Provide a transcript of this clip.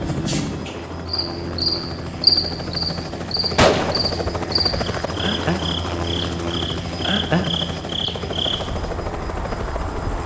(no speech)